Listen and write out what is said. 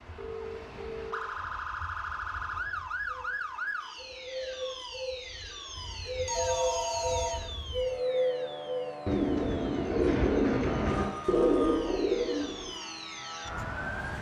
(no speech)